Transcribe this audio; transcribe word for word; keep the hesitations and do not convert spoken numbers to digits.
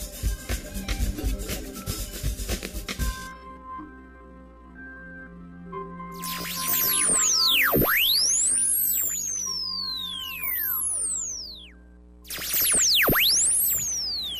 (no speech)